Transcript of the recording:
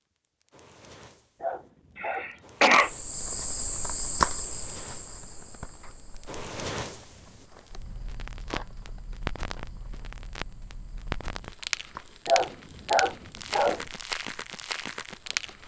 (no speech)